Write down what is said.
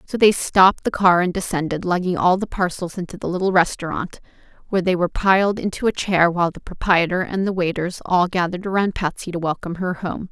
So they stopped the car and descended, lugging all the parcels into the little restaurant, where they were piled into a chair while the proprietor and the waiters all gathered around Patsy to welcome her home.